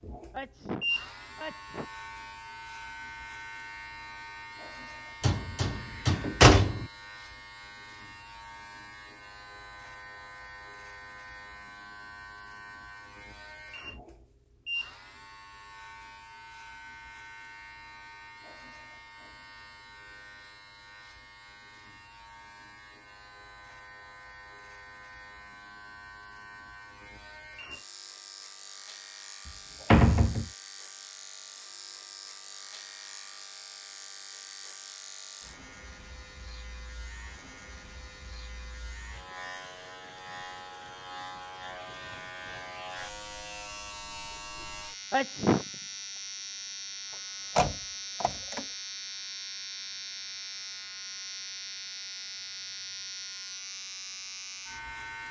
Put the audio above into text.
Ach, ach. Ach.